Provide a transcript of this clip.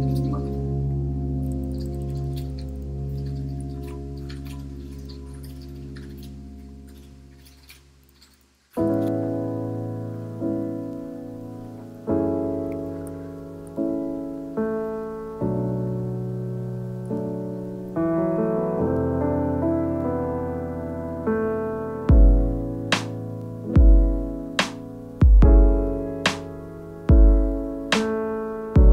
(no speech)